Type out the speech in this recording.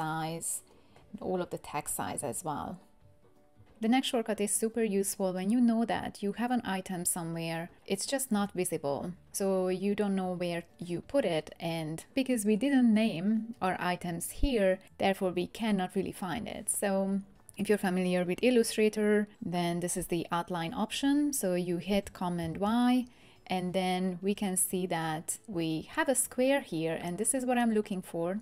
size, and all of the text size as well. The next shortcut is super useful when you know that you have an item somewhere, it's just not visible, so you don't know where you put it, and because we didn't name our items here, therefore we cannot really find it. So if you're familiar with Illustrator, then this is the outline option, so you hit Command Y, and then we can see that we have a square here, and this is what I'm looking for.